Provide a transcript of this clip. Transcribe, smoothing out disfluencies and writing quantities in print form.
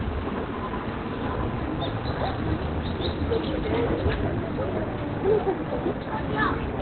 (no speech)